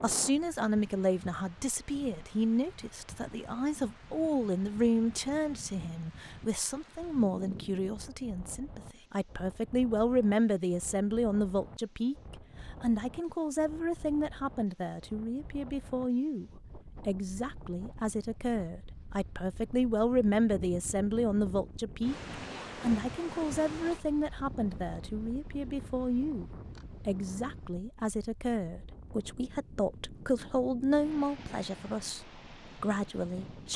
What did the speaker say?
As soon as Anna Mikhaïlovna had disappeared, he noticed that the eyes of all in the room turned to him with something more than curiosity and sympathy. I perfectly well remember the assembly on the Vulture Peak, and I can cause everything that happened there to reappear before you, exactly as it occurred. I perfectly well remember the assembly on the Vulture Peak, and I can cause everything that happened there to reappear before you, exactly as it occurred, which we had thought could hold no more pleasure for us. Gradually,